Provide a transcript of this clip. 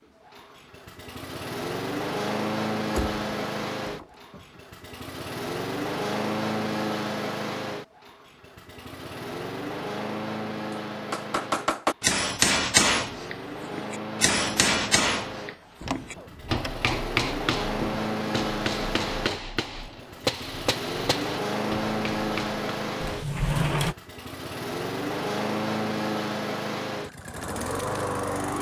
(no speech)